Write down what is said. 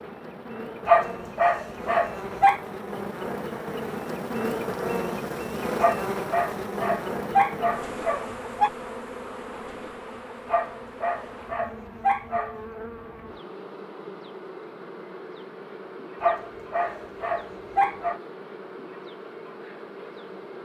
(no speech)